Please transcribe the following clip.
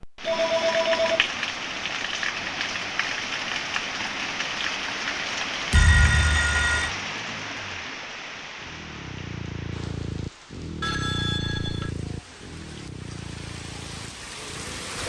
(no speech)